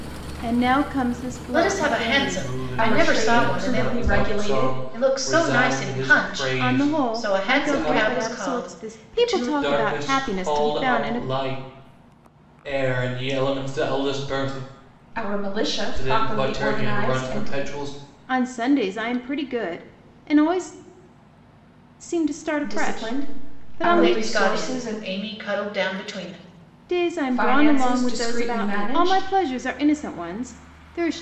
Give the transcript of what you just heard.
And now comes this blue. Let us have a hansom. I never saw one, and they'll be regulated. It looks so nice in Punch. On the whole, so a hansom cab is called. People talk about happiness to be found in a light, air, and the elements that hold us birth. Our militia properly organized. On Sundays, I am pretty good, and always seem to start afresh. Disciplined. But our resources and Amy cuddled down between them. Days I'm drawn along with those about me. All my pleasures are innocent ones. There is